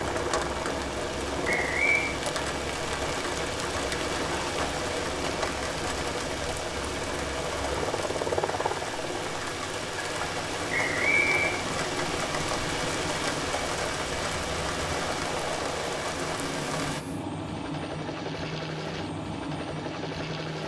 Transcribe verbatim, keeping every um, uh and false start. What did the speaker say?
(no speech)